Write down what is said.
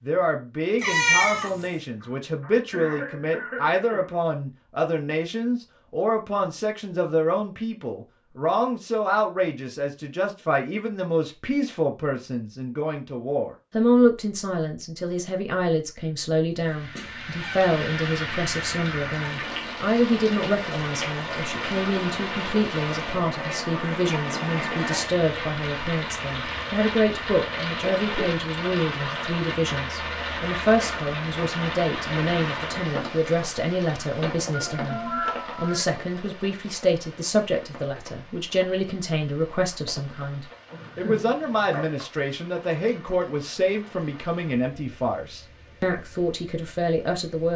There are big and powerful nations which habitually commit, either upon other nations or upon sections of their own people, wrongs so outrageous as to justify even the most peaceful persons in going to war. Clement looked in silence until his heavy eyelids came slowly down, and he fell into his oppressive slumber again. Either he did not recognise her, or she came in too completely as a part of his sleeping visions for him to be disturbed by her appearance there. He had a great book, in which every page was ruled into 3 divisions. In the first column was written the date and the name of the tenant who addressed any letter or business to her. On the second was briefly stated the subject of the letter, which generally contained a request of some kind. It was under my administration that the Hague Court was saved from becoming an empty farce. Jack thought he could have fairly uttered the word